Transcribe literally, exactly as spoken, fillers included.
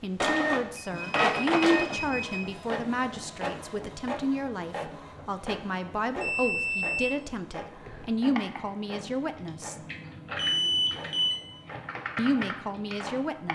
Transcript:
In two words, sir, if you mean to charge him before the magistrates with attempting your life, I'll take my Bible oath he did attempt it, and you may call me as your witness. You may call me as your witness.